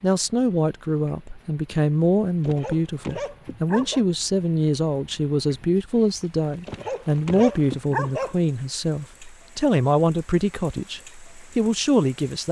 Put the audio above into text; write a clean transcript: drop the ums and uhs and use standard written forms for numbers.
Now Snow White grew up and became more and more beautiful, and when she was 7 years old she was as beautiful as the day, and more beautiful than the Queen herself. "Tell him I want a pretty cottage. He will surely give us that."